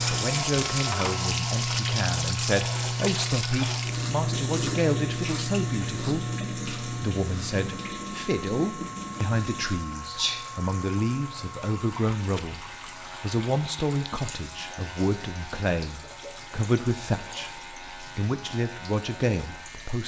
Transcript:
But when Joe came home with an empty can and said, "Oh, Stoppy, Master Roger Gale did fiddle so beautiful," the woman said, "Fiddle?" Behind the trees, among the leaves of overgrown rubble, was a one-story cottage of wood and clay, covered with thatch, in which lived Roger Gale, the postmaster.